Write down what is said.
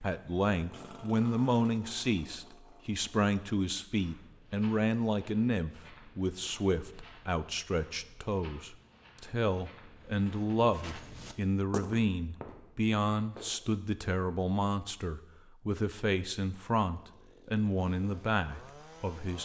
At length, when the moaning ceased, he sprang to his feet and ran like a nymph with swift outstretched toes, till, and lo! in the ravine beyond stood the terrible monster with a face in front and one in the back of his